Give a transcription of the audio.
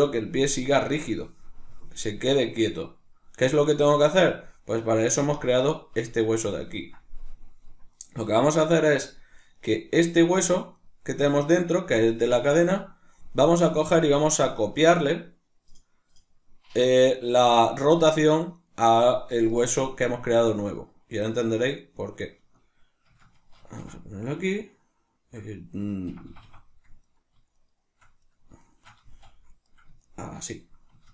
que el pie siga rígido, se quede quieto. ¿Qué es lo que tengo que hacer? Pues para eso hemos creado este hueso de aquí. Lo que vamos a hacer es que este hueso que tenemos dentro, que es de la cadena, vamos a coger y vamos a copiarle la rotación al hueso que hemos creado nuevo. Y ahora entenderéis por qué. Vamos a ponerlo aquí. Así.